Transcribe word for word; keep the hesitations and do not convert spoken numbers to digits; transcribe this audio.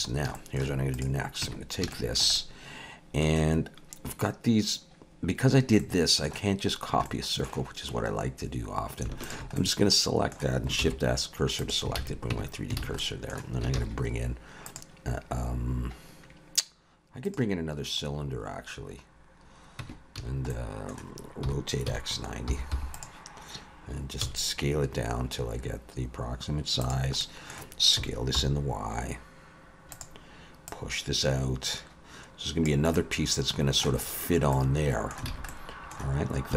Now, here's what I'm going to do next. I'm going to take this, and I've got these, because I did this, I can't just copy a circle, which is what I like to do often. I'm just going to select that and shift ask cursor to select it, bring my three D cursor there. And then I'm going to bring in, uh, um, I could bring in another cylinder actually, and um, rotate X ninety. And just scale it down till I get the approximate size. Scale this in the Y. Push this out. This is going to be another piece that's going to sort of fit on there. All right, like that.